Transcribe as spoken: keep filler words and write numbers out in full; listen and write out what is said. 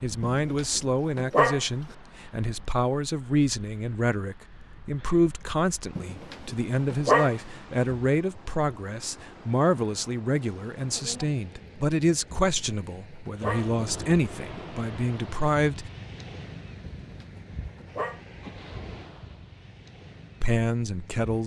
His mind was slow in acquisition, and his powers of reasoning and rhetoric improved constantly to the end of his life at a rate of progress marvelously regular and sustained. But it is questionable whether he lost anything by being deprived pans and kettles